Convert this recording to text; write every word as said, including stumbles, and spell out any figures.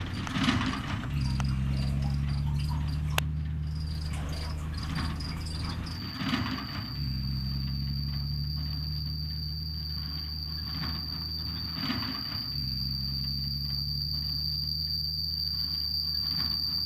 (no speech)